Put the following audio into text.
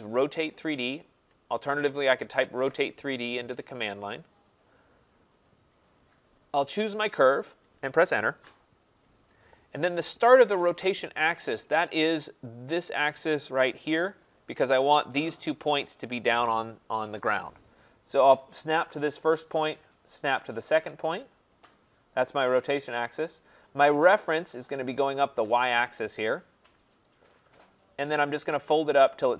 rotate 3D. Alternatively, I could type rotate 3D into the command line. I'll choose my curve and press enter. And then the start of the rotation axis, that is this axis right here, because I want these 2 points to be down on the ground. So I'll snap to this first point, snap to the second point. That's my rotation axis. My reference is going to be going up the y-axis here. And then I'm just going to fold it up till